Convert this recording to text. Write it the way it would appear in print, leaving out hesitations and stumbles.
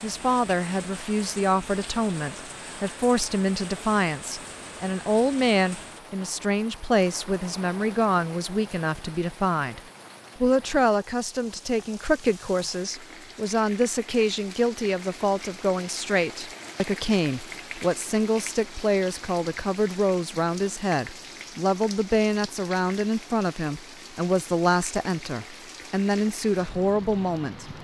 His father had refused the offered atonement, had forced him into defiance, and an old man in a strange place with his memory gone was weak enough to be defied. Boulatruelle, accustomed to taking crooked courses, was on this occasion guilty of the fault of going straight. Like a cane, what single-stick players called a covered rose round his head, leveled the bayonets around and in front of him, and was the last to enter. And then ensued a horrible moment.